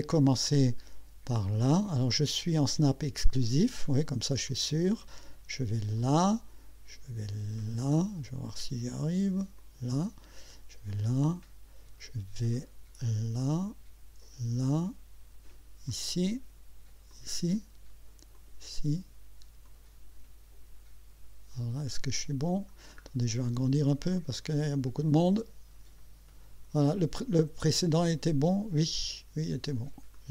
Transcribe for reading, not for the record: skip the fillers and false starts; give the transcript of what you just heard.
Commencer par là. Alors je suis en snap exclusif, oui, comme ça je suis sûr. Je vais là, je vais là, je vais voir si j'y arrive. Là, je vais là, je vais là, là, ici, ici, ici. Alors là, est-ce que je suis bon? Attendez, je vais agrandir un peu parce qu'il y a beaucoup de monde. Voilà, le précédent était bon, oui, il était bon.